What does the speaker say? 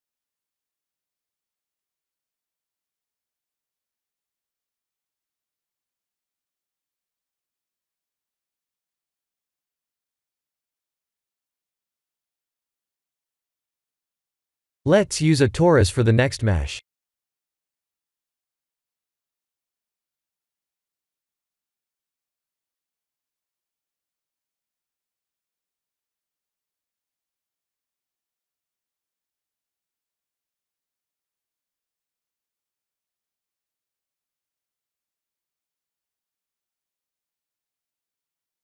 Let's use a torus for the next mesh.